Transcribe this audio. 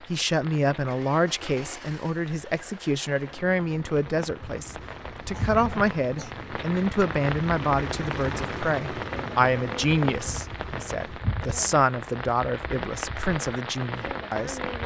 He shut me up in a large case and ordered his executioner to carry me into a desert place, to cut off my head, and then to abandon my body to the birds of prey. "I am a genius," he said, "the son of the daughter of Iblis, prince of the genii.